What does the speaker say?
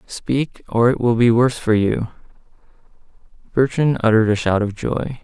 Speak, or it will be worse for you." Bertrand uttered a shout of joy.